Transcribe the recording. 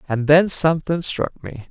And then something struck me.